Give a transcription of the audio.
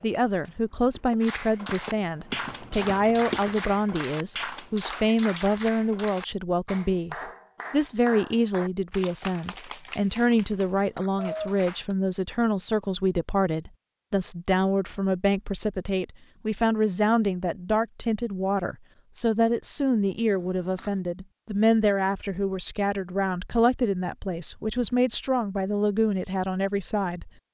The other, who close by me treads the sand, Pegaio Aldobrandi is, whose fame above there in the world should welcome be. This very easily did we ascend, and turning to the right along its ridge, from those eternal circles we departed. Thus downward from a bank precipitate we found resounding that dark-tinted water, so that it soon the ear would have offended. The men thereafter who were scattered round collected in that place, which was made strong by the lagoon it had on every side.